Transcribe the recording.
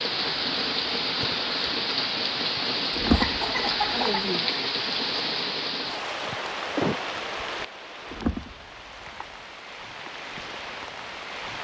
(no speech)